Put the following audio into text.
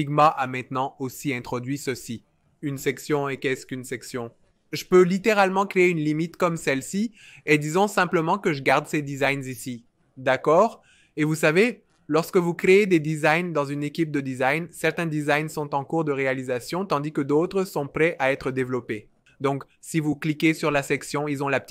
Figma a maintenant aussi introduit ceci. Une section et qu'est-ce qu'une section? Je peux littéralement créer une limite comme celle-ci et disons simplement que je garde ces designs ici. D'accord? Et vous savez, lorsque vous créez des designs dans une équipe de design, certains designs sont en cours de réalisation tandis que d'autres sont prêts à être développés. Donc, si vous cliquez sur la section, ils ont la petite